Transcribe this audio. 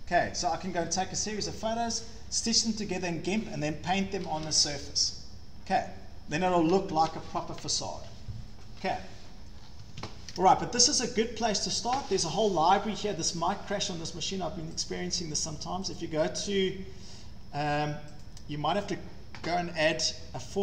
Okay, so I can go and take a series of photos, stitch them together in GIMP, and then paint them on the surface. Okay, then it'll look like a proper facade. Okay. Alright, but this is a good place to start. There's a whole library here. This might crash on this machine. I've been experiencing this sometimes. If you go to, you might have to go and add a